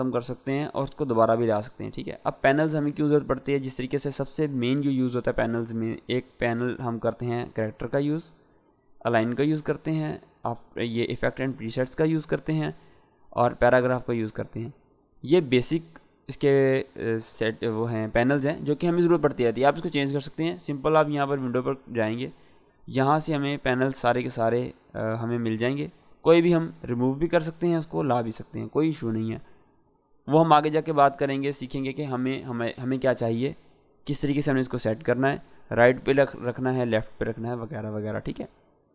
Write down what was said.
खत्म कर सकते हैं और उसको दोबारा भी ला सकते हैं, ठीक है। अब पैनल्स हमें क्यों ज़रूरत पड़ती है, जिस तरीके से सबसे मेन जो यूज़ होता है पैनल्स में, एक पैनल हम करते हैं कैरेक्टर का यूज़, अलाइन का यूज़ करते हैं, आप ये इफेक्ट एंड प्रीसेट्स का यूज़ करते हैं और पैराग्राफ का यूज़ करते हैं। ये बेसिक इसके सेट वो हैं पैनल्स हैं जो कि हमें ज़रूरत पड़ती रहती है। आप इसको चेंज कर सकते हैं, सिंपल आप यहाँ पर विंडो पर जाएंगे, यहाँ से हमें पैनल्स सारे के सारे हमें मिल जाएंगे। कोई भी हम रिमूव भी कर सकते हैं, उसको ला भी सकते हैं, कोई इशू नहीं है। वो हम आगे जाके बात करेंगे, सीखेंगे कि हमें क्या चाहिए, किस तरीके से हमें इसको सेट करना है, राइट पे रखना है, लेफ़्ट पे रखना है, वगैरह वगैरह, ठीक है।